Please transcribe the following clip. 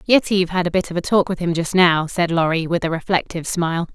Yetive had a bit of a talk with him just now, said Laurie with a reflective smile.